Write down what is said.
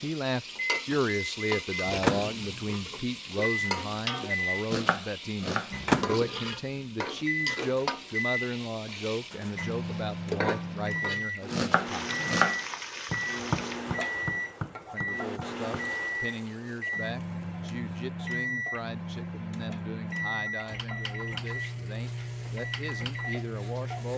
He laughed furiously at the dialogue between Pete Rosenheim and Larose Bettina, though it contained the cheese joke, the mother-in-law joke, and the joke about the wife rifling her husband's pocket. Fingerbowl stuff, pinning your ears back, jiu-jitsuing the fried chicken, and then doing high dive into a little dish that isn't either a wash bowl